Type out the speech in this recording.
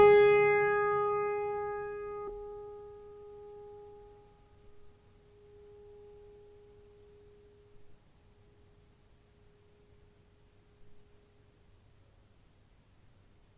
(no speech)